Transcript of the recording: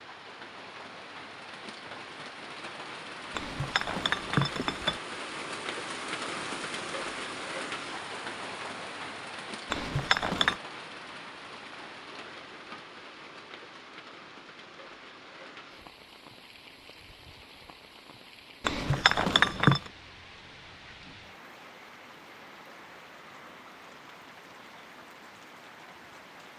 (no speech)